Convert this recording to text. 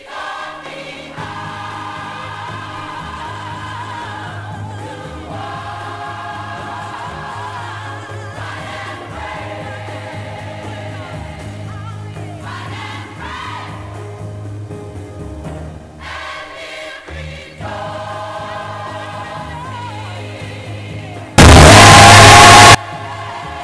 (no speech)